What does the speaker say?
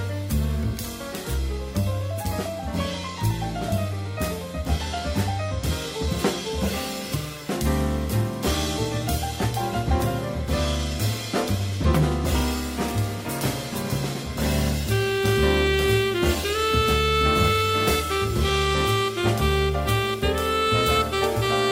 (no speech)